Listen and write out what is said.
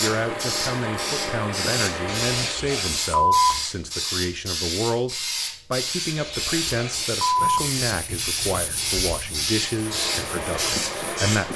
figure out just how many foot-pounds of energy men have saved themselves since the creation of the world by keeping up the pretense that a special knack is required for washing dishes and for dusting, and that